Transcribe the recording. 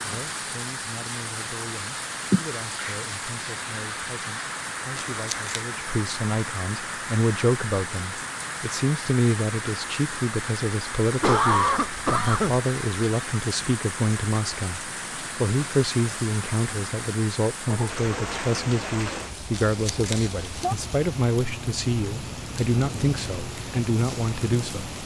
Things not moving the door young. He would ask her in Princess Mary's presence how she liked her village priests and icons, and would joke about them. It seems to me that it is chiefly because of his political views that my father is reluctant to speak of going to Moscow, for he foresees the encounters that would result from his way of expressing his views regardless of anybody. In spite of my wish to see you, I do not think so, and do not want to do so.